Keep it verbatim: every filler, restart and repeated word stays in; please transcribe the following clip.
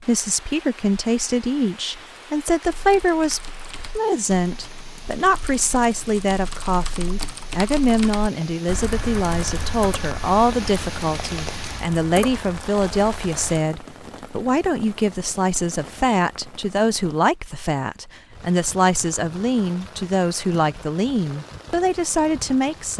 Missus Peterkin tasted each and said the flavor was pleasant, but not precisely that of coffee. Agamemnon and Elizabeth Eliza told her all the difficulty, and the lady from Philadelphia said, "But why don't you give the slices of fat to those who like the fat, and the slices of lean to those who like the lean?" So they decided to make some.